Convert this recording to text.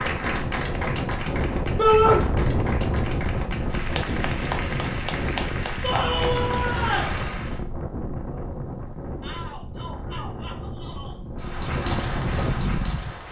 (no speech)